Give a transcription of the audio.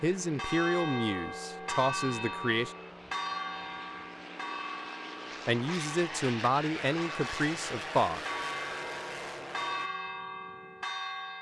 His imperial muse tosses the creation and uses it to embody any caprice of thought.